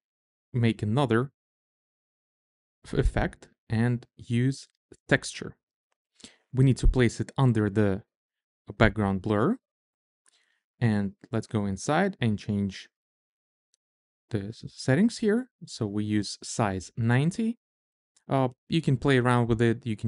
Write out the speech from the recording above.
make another effect and use texture. We need to place it under the background blur. And let's go inside and change the settings here. So we use size 90. You can play around with it. You can